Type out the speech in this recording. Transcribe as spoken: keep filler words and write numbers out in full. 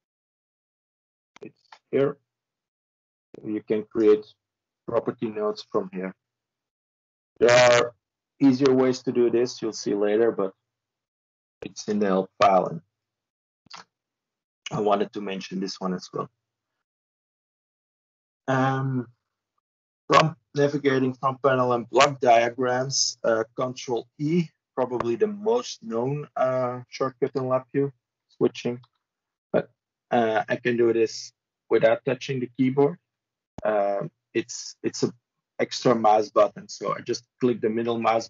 It's here. You can create property nodes from here. There are easier ways to do this, you'll see later, but it's in the help file, and I wanted to mention this one as well. Um, from navigating from panel and block diagrams, uh, Control E, probably the most known uh, shortcut in LabVIEW, switching, but uh, I can do this without touching the keyboard. Uh, it's it's a extra mouse button, so I just click the middle mouse